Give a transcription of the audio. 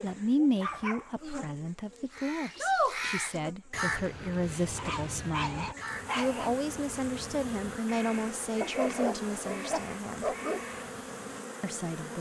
"Let me make you a present of the gloves," she said with her irresistible smile. "You have always misunderstood him, and might almost say chosen to misunderstand him." Her sight of